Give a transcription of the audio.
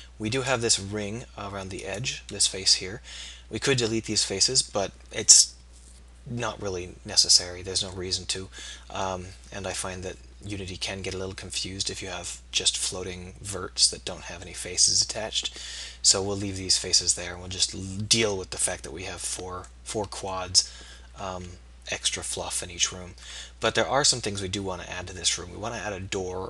We do have this ring around the edge, this face here. We could delete these faces, but it's not really necessary. There's no reason to. And I find that Unity can get a little confused if you have just floating verts that don't have any faces attached. So we'll leave these faces there, and we'll just deal with the fact that we have four quads extra fluff in each room. But there are some things we do want to add to this room. We want to add a door